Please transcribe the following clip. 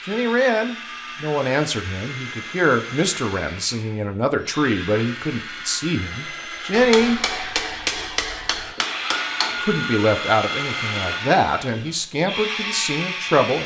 Jenny Wren! No one answered him. He could hear Mr. Wren singing in another tree, but he couldn't see him. Jenny! Couldn't be left out of anything like that, and he scampered to the scene of trouble